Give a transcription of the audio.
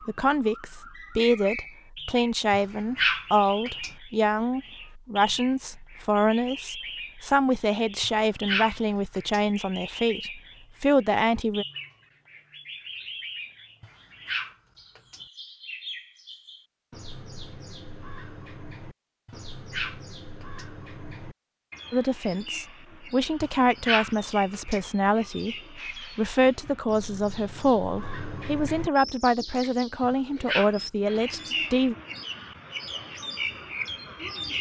The convicts, bearded, clean-shaven, old, young, Russians, foreigners, some with their heads shaved and rattling with the chains on their feet, filled the anteroom. The defence, wishing to characterise Maslova's personality, referred to the causes of her fall. He was interrupted by the President calling him to order for the alleged